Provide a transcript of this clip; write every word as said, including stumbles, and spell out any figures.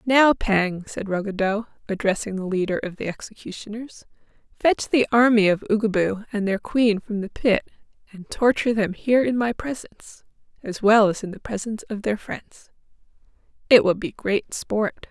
"Now, Pang," said Ruggedo, addressing the leader of the executioners, "fetch the army of Oogaboo and their queen from the pit, and torture them here in my presence, as well as in the presence of their friends. It will be great sport."